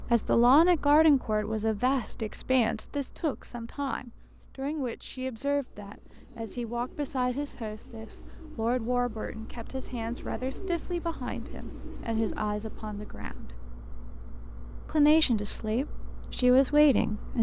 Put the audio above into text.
As the lawn at Gardencourt was a vast expanse, this took some time, during which she observed that, as he walked beside his hostess, Lord Warburton kept his hands rather stiffly behind him, and his eyes upon the ground. Inclination to sleep? She was waiting, and